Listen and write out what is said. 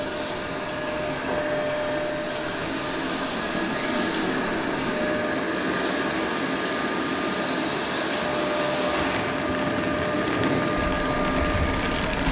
(no speech)